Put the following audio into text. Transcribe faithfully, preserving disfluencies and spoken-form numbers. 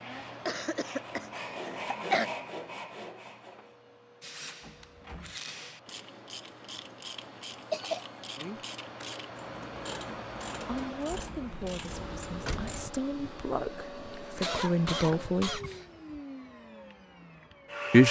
I'm working for this Christmas. I stay broke, said Clorinda dolefully.